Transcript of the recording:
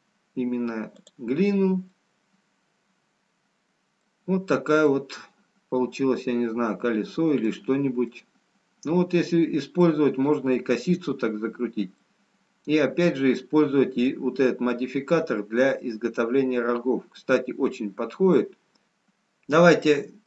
именно глину. Вот такая вот получилась, я не знаю, колесо или что-нибудь. Ну вот если использовать, можно и косицу так закрутить. И опять же использовать и вот этот модификатор для изготовления рогов. Кстати, очень подходит. Давайте